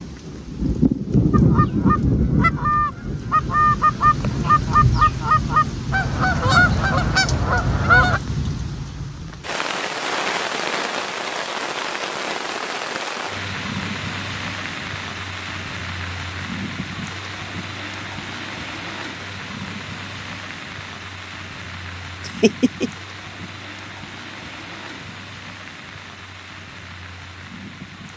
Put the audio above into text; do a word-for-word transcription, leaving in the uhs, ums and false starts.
(no speech)